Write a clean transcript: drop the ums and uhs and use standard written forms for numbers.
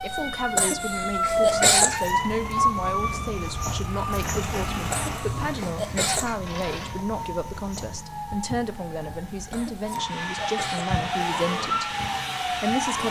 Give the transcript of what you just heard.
If all cavaliers would make good sailors, there is no reason why all sailors should not make good horsemen. But Paganel, in a towering rage, would not give up the contest, and turned upon Glenarvan, whose intervention was just the manner he resented. And this is